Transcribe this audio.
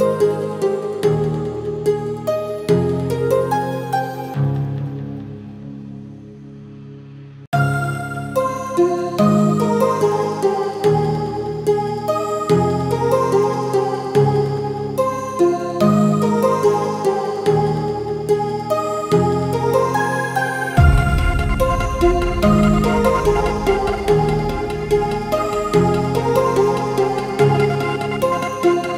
(no speech)